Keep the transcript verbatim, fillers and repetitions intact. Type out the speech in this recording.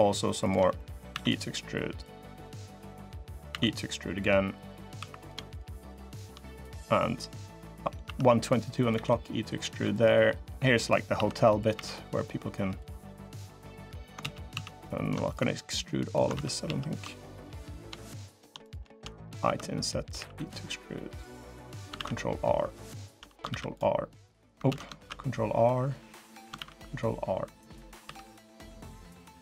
Also some more heat extrude. Heat extrude again. And one twenty-two on the clock, E to extrude there. Here's like the hotel bit where people can... I'm not gonna extrude all of this, I don't think. I to inset, E to extrude. Control R. Control R. Oh, Control R. Control R.